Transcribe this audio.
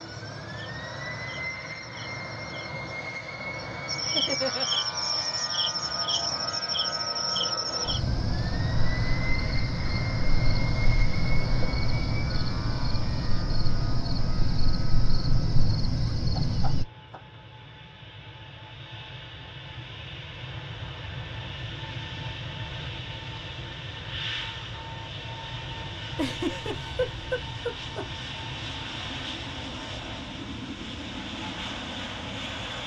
(no speech)